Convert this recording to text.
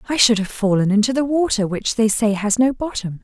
I should have fallen into the water which they say has no bottom.